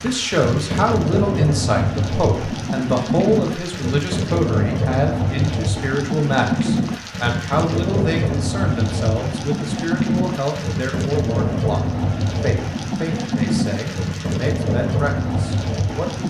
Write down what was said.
This shows how little insight the Pope and the whole of his religious coterie have into spiritual matters, and how little they concern themselves with the spiritual health of their forlorn flock. Faith, they say, makes men reckless. What do